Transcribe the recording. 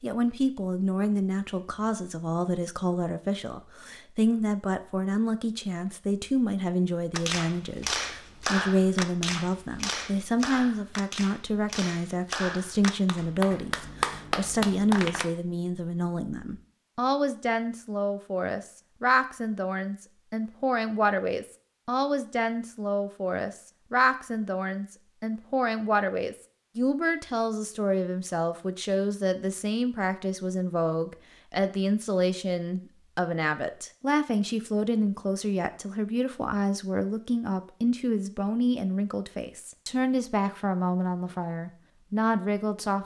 Yet when people, ignoring the natural causes of all that is called artificial, think that but for an unlucky chance they too might have enjoyed the advantages which raise a woman above them, they sometimes affect not to recognize actual distinctions and abilities, or study enviously the means of annulling them. All was dense, low forests, rocks and thorns, and pouring waterways. All was dense, low forests, rocks and thorns, and pouring waterways. Gilbert tells a story of himself which shows that the same practice was in vogue at the installation of an abbot. Laughing, she floated in closer yet, till her beautiful eyes were looking up into his bony and wrinkled face. Turned his back for a moment on the friar. Nod wriggled softly